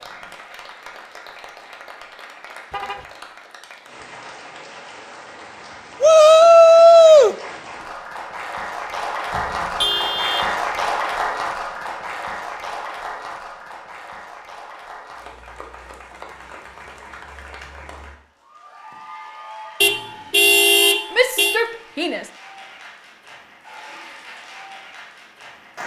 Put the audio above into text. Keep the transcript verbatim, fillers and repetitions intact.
Woo! Mister Penis.